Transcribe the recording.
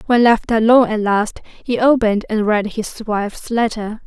When left alone at last, he opened and read his wife's letter.